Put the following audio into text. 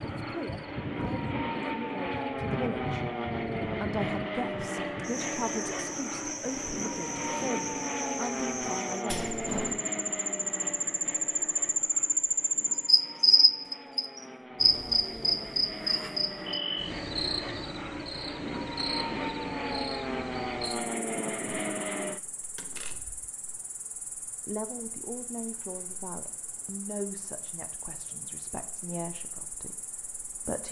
and I had guests good travellers excuse to open the gate for me and inquire away. Level with the ordinary floor of the valley, no such inept questions respecting the airship property, but